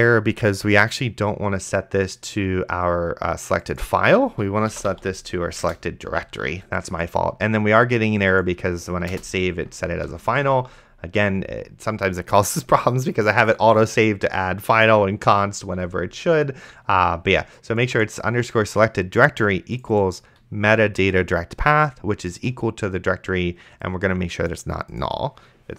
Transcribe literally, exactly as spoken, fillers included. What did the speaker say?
error because we actually don't want to set this to our uh, selected file. We want to set this to our selected directory. That's my fault. And then we are getting an error because when I hit save, it set it as a final. Again, it, sometimes it causes problems because I have it auto-saved to add final and const whenever it should. Uh, but yeah, so make sure it's underscore selected directory equals metadata direct path, which is equal to the directory, and we're going to make sure that it's not null. If